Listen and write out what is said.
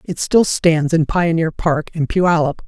It still stands in Pioneer Park in Puyallup.